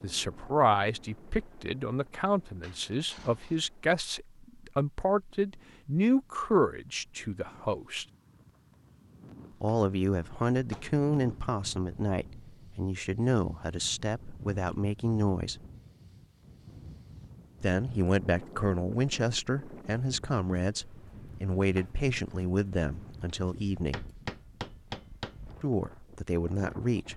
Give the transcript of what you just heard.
the surprise depicted on the countenances of his guests imparted new courage to the host. All of you have hunted the coon and possum at night, and you should know how to step without making noise. Then he went back to Colonel Winchester and his comrades and waited patiently with them until evening, sure that they would not reach